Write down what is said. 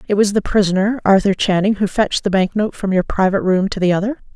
It was the prisoner, Arthur Channing, who fetched the banknote from your private room to the other?